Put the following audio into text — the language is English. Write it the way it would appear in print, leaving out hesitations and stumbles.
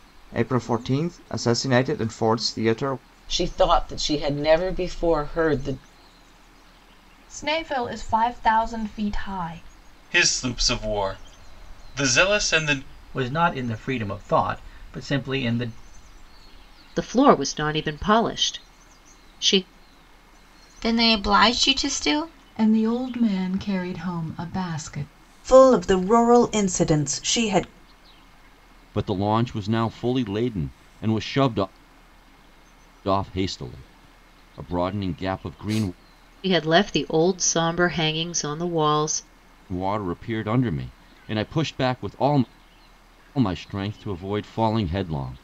April 14th, assassinated in Ford's Theatre. She thought that she had never before heard the... Snæfell is 5,000 feet high. His sloops of war. The zealous and the... was not in the freedom of thought, but simply in the... The floor was not even polished. Then they obliged you to steal? And the old man carried home a basket full of the rural incidents she had... But the launch was now fully laden and was shoved off hastily. A broadening gap of green... She had left the old somber hangings on the walls. Water appeared under me, and I pushed back with all my strength to avoid falling headlong.